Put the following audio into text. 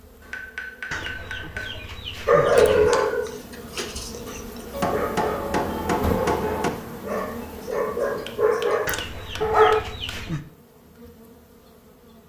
(no speech)